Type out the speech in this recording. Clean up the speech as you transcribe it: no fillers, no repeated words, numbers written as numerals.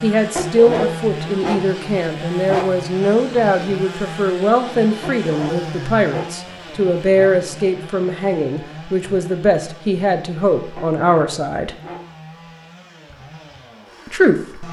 He had still a foot in either camp, and there was no doubt he would prefer wealth and freedom with the pirates to a bare escape from hanging, which was the best he had to hope on our side. Truth.